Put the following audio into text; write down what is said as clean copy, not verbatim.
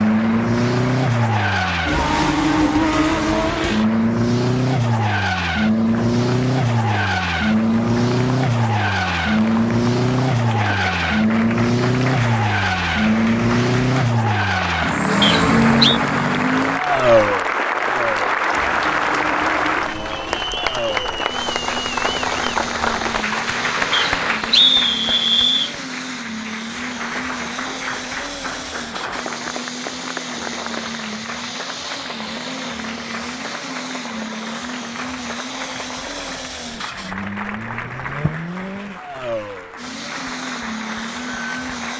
(no speech)